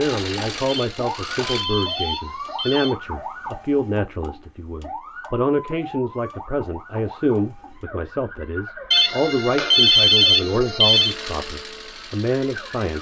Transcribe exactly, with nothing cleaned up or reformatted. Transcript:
Generally, I call myself a simple bird gazer, an amateur, a field naturalist, if you will. But on occasions like the present, I assume, with myself that is, all the rights and titles of an ornithologist proper, a man of science